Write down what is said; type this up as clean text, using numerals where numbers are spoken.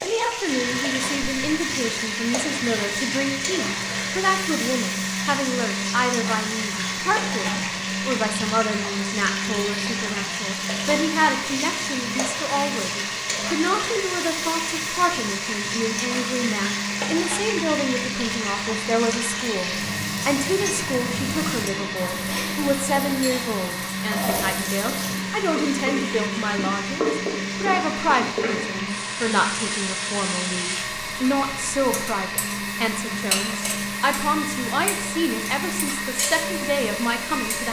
In the afternoon he received an invitation from Mrs. Miller to drink tea, for that good woman, having learnt either by means of Partridge, or by some other means natural or supernatural, that he had a connection with Mr. Allworthy, could not endure the thoughts of parting with him in an angry manner. In the same building with the printing office there was a school, and to this school she took her little boy, who was 7 years old. Answered Nightingale, I don't intend to build my lodgings, but I have a private reason for not taking a formal leave. Not so private, answered Jones. I promise you I have seen it ever since the second day of my coming to the